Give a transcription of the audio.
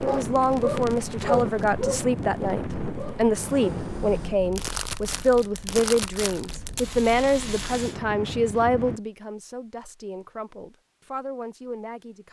It was long before Mr. Tulliver got to sleep that night, and the sleep, when it came, was filled with vivid dreams. With the manners of the present time, she is liable to become so dusty and crumpled. Father wants you and Maggie to come